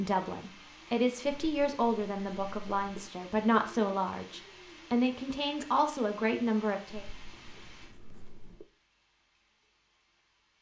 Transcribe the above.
Dublin. It is 50 years older than the Book of Leinster, but not so large, and it contains also a great number of tales.